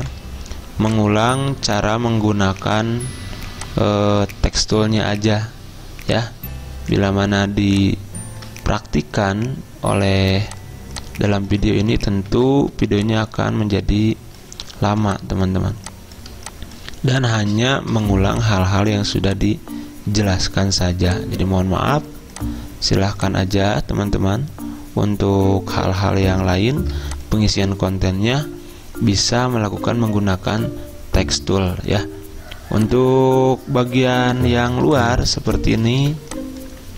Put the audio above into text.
mengulang cara menggunakan text toolnya aja ya. Bila mana dipraktikkan oleh dalam video ini, tentu videonya akan menjadi lama teman-teman, dan hanya mengulang hal-hal yang sudah dijelaskan saja. Jadi mohon maaf, silahkan aja teman-teman untuk hal-hal yang lain, pengisian kontennya bisa melakukan menggunakan text tool ya. Untuk bagian yang luar seperti ini